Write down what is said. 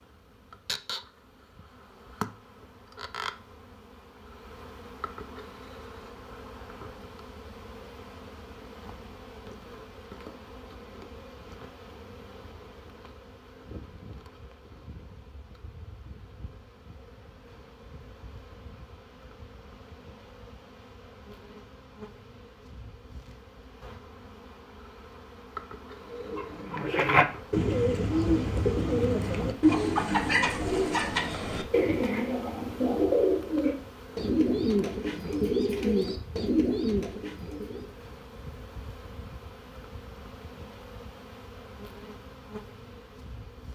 (no speech)